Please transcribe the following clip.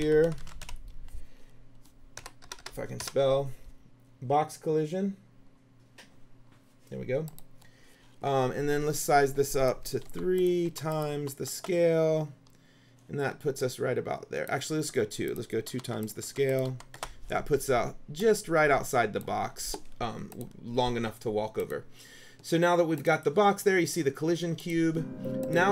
here, if I can spell, box collision. There we go. And then let's size this up to 3 times the scale. And that puts us right about there. Actually, let's go 2. Let's go 2 times the scale. That puts out just right outside the box, long enough to walk over. So now that we've got the box there, you see the collision cube. Now